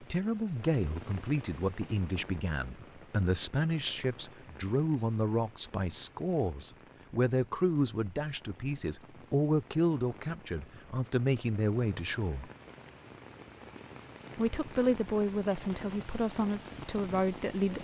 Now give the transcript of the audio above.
terrible gale completed what the English began, and the Spanish ships drove on the rocks by scores, where their crews were dashed to pieces or were killed or captured after making their way to shore. We took Billy the boy with us until he put us on to a road that led